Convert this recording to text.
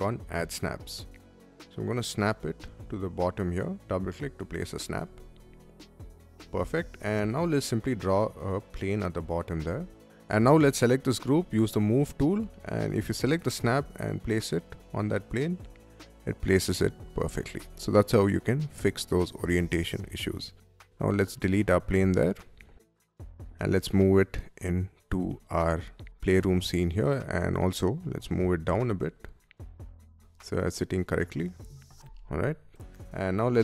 on add snaps. So I'm going to snap it to the bottom here, double click to place a snap. Perfect. And now let's simply draw a plane at the bottom there. And now let's select this group, use the move tool, and if you select the snap and place it on that plane, it places it perfectly. So that's how you can fix those orientation issues. Now let's delete our plane there and let's move it into our playroom scene here, and also let's move it down a bit so it's sitting correctly. All right, and now let's